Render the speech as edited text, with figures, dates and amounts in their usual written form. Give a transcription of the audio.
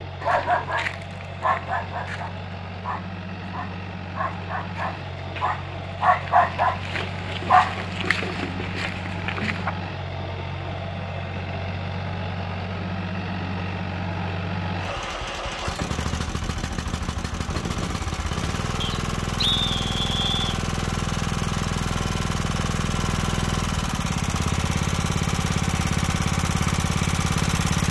(no speech)